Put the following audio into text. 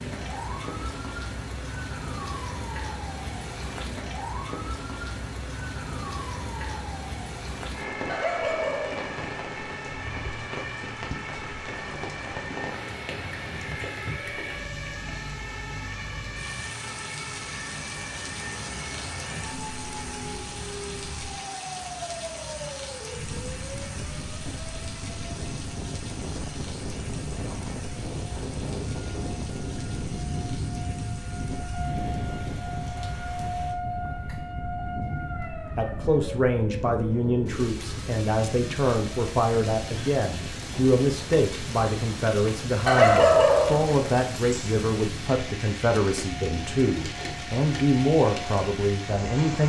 At close range by the Union troops, and as they turned, were fired at again, through a mistake by the Confederates behind them. Fall of that great river would cut the Confederacy in two, and do more, probably, than anything